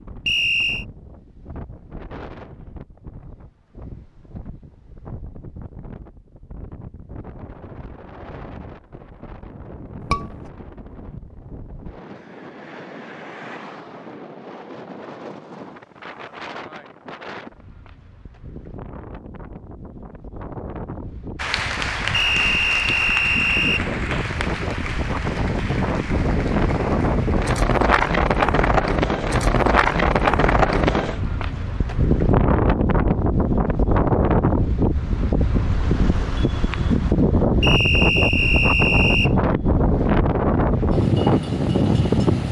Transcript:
(no speech)